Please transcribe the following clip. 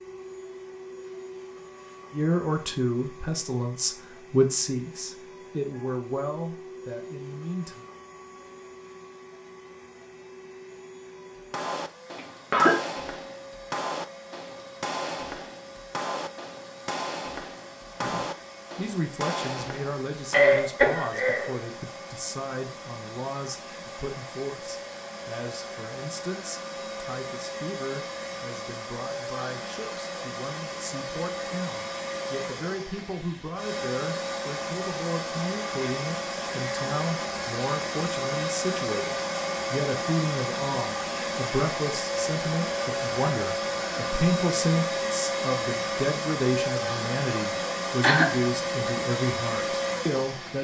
Year or two pestilence would cease. It were well that in the meantime these reflections made our legislators pause before they could decide on the laws to put in force. As, for instance, typhus fever has been brought by ships to one seaport town, yet the very people who brought it there were capable of communicating it from town more fortunately situated. Yet a feeling of awe, a breathless sentiment of wonder, a painful sense of the degradation of humanity was introduced into every heart. Feel that